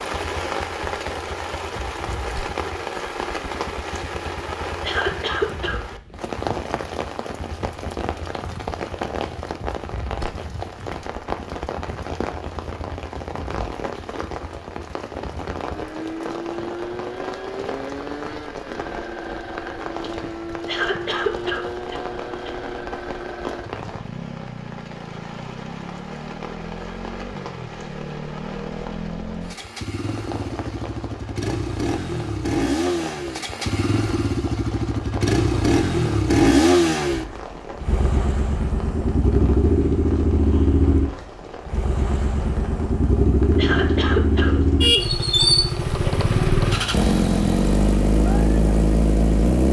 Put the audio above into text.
(no speech)